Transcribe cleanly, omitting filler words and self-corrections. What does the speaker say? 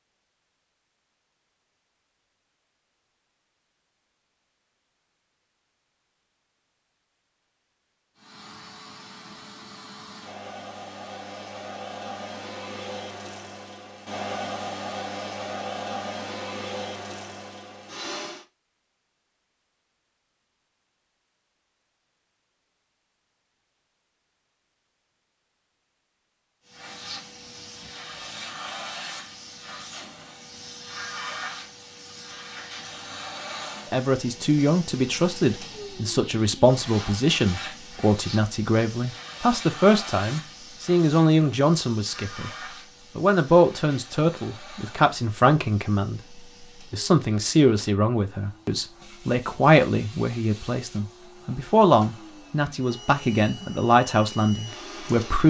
Everett is too young to be trusted in such a responsible position, quoted Natty gravely. Passed the first time, seeing as only young Johnson was skipper. But when a boat turns turtle, with Captain Frank in command, there's something seriously wrong with her. Lay quietly where he had placed them, and before long, Natty was back again at the lighthouse landing, where